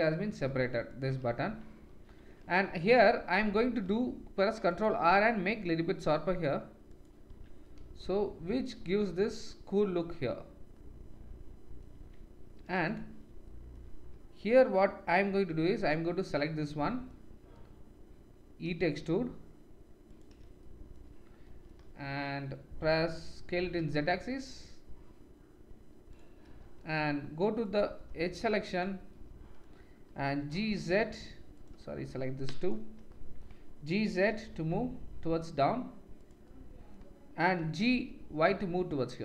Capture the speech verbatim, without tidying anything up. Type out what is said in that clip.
has been separated, this button. And here I am going to do press Control R and make little bit sharper here, so which gives this cool look here. And here what I am going to do is I am going to select this one, Eat Extrude, and press scale it in Z axis and go to the edge selection and G Z, sorry select this too, G Z to move towards down and G Y to move towards here.